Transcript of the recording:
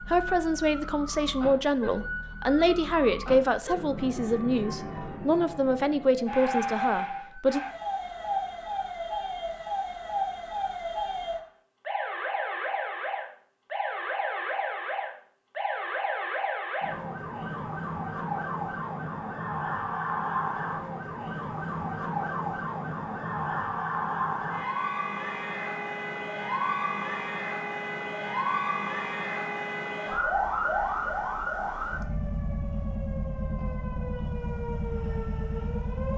Her presence made the conversation more general, and Lady Harriet gave out several pieces of news, none of them of any great importance to her, but